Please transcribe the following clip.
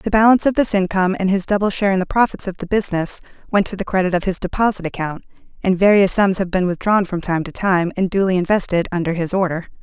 The balance of this income and his double share in the profits of the business went to the credit of his deposit account, and various sums have been withdrawn from time to time and duly invested under his order.